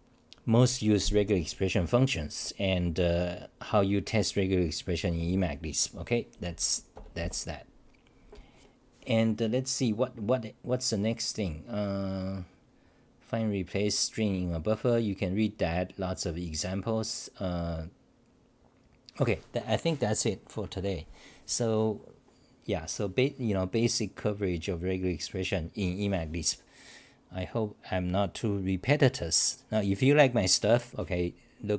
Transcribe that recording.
most use regular expression functions, and how you test regular expression in Emacs. Okay, that's that. And let's see what's the next thing. Find replace string in a buffer. You can read that. Lots of examples. Okay, I think that's it for today. So yeah, so basic coverage of regular expression in Emacs. I hope I'm not too repetitious. Now, if you like my stuff, okay,